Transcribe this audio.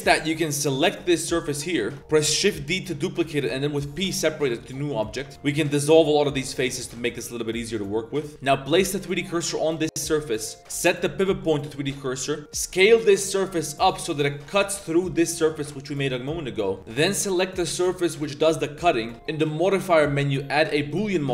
that you can select this surface here, press Shift D to duplicate it, and then with P separate it to new object. We can dissolve a lot of these faces to make this a little bit easier to work with. Now place the 3D cursor on this surface, set the pivot point to 3D cursor, scale this surface up so that it cuts through this surface which we made a moment ago. Then select the surface which does the cutting. In the modifier menu, add a Boolean